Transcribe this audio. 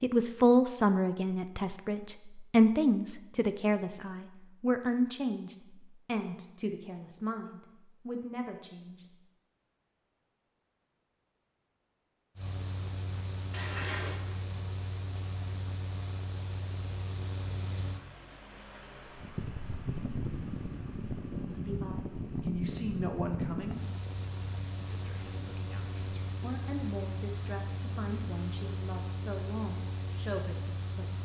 It was full summer again at Testbridge, and things, to the careless eye, were unchanged, and to the careless mind, would never change. To be bought. Can you see no one coming? Sister Helen looking out answered. More and more distressed to find one she had loved so long show herself so